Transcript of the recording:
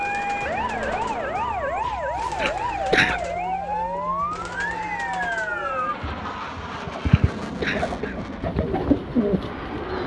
(no speech)